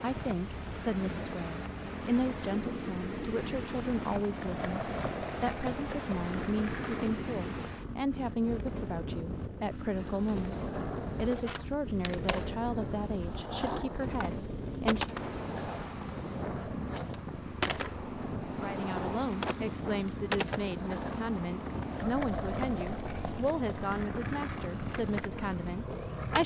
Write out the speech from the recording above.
"I think," said Mrs. Gray, in those gentle tones to which her children always listened, "that presence of mind means keeping cool, and having your wits about you, at critical moments. It is extraordinary that a child of that age should keep her head, and "Riding out alone!" exclaimed the dismayed Mrs. Condiment. "No one to attend you! Wool has gone with his master," said Mrs. Condiment, as she